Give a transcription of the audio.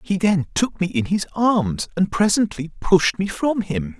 He then took me in his arms and presently pushed me from him.